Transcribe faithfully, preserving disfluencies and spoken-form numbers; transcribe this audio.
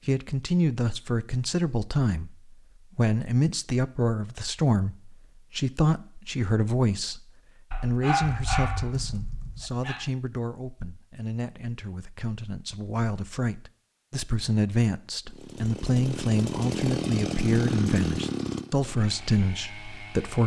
He had continued thus for a considerable time, when, amidst the uproar of the storm, she thought she heard a voice, and raising herself to listen, saw the chamber door open, and Annette enter with a countenance of wild affright. This person advanced, and the playing flame alternately appeared and vanished. Sulphurous tinge that for